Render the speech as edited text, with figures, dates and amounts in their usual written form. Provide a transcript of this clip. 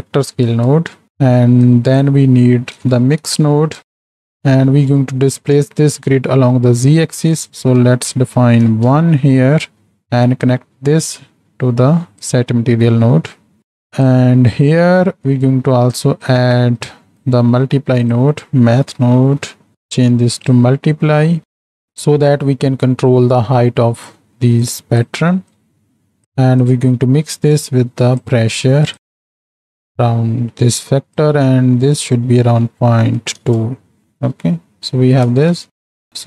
vector scale node, and then we need the mix node, and we're going to displace this grid along the z-axis. So let's define 1 here and connect this to the set material node, and here we're going to also add the multiply node, math node, change this to multiply so that we can control the height of these pattern. And we're going to mix this with the pressure around this vector, and this should be around 0.2. okay, so we have this.